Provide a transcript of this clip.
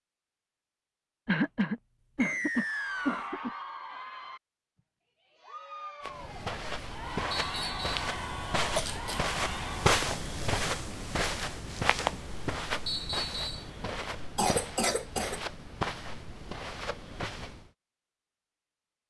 (no speech)